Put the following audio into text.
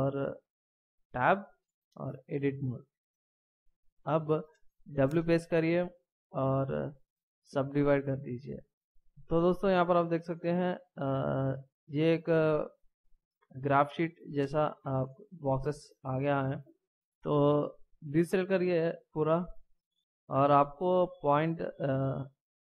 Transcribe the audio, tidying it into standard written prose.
और टैब और edit mode. अब W प्रेस करिए और सब डिवाइड कर दीजिए। तो दोस्तों यहाँ पर आप देख सकते हैं ये एक ग्राफ शीट जैसा बॉक्सेस आ गया है। तो डिसेल करिए पूरा और आपको पॉइंट